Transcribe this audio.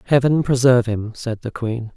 "Heaven preserve him," said the Queen.